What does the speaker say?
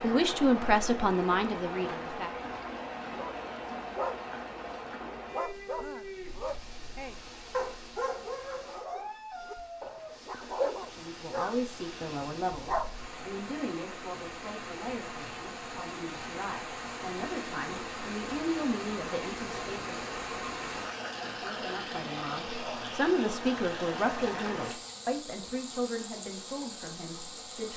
We wish to impress upon the mind of the reader the fact. Hey. Will always seek the lower levels, and in doing this will displace the layer portion causing you to rise, and another time in the annual meeting of the Empty Spaces. Broken up by the mob, some of the speakers were roughly handled. Wife and 3 children had been sold from him.